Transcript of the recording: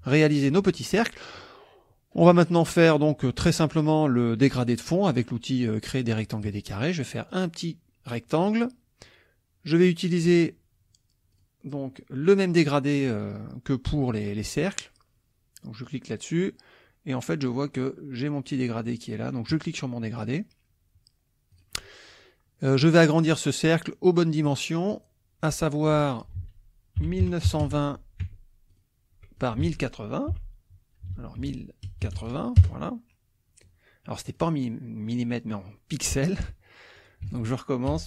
réaliser nos petits cercles. On va maintenant faire donc très simplement le dégradé de fond avec l'outil créer des rectangles et des carrés. Je vais faire un petit rectangle. Je vais utiliser donc le même dégradé que pour les cercles. Donc je clique là-dessus et en fait je vois que j'ai mon petit dégradé qui est là. Donc je clique sur mon dégradé. Je vais agrandir ce cercle aux bonnes dimensions, à savoir 1920 par 1080. Alors 1080, voilà. Alors c'était pas en millimètres mais en pixels. Donc je recommence.